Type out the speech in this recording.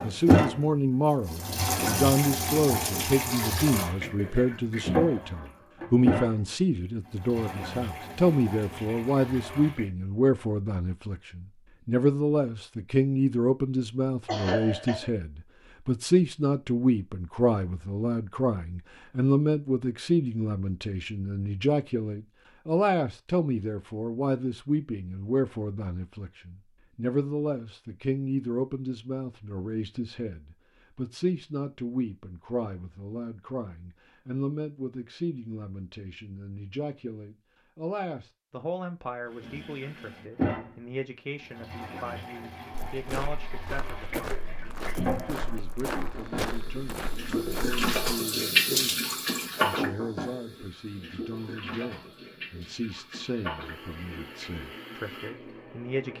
As soon as morning morrowed, he donned his clothes and taking the females repaired to the storyteller, whom he found seated at the door of his house. Tell me, therefore, why this weeping, and wherefore thine affliction? Nevertheless, the king neither opened his mouth nor raised his head, but ceased not to weep and cry with a loud crying, and lament with exceeding lamentation, and ejaculate, Alas, tell me, therefore, why this weeping, and wherefore thine affliction? Nevertheless, the king neither opened his mouth nor raised his head, but ceased not to weep and cry with a loud crying, and lament with exceeding lamentation, and ejaculate, Alas! The whole empire was deeply interested in the education of these 5 youths. The acknowledged success of the plan. This was Britain from the eternity, and Scheherazade perceived the dawn was young, and ceased saying what permitted say. Interested in the education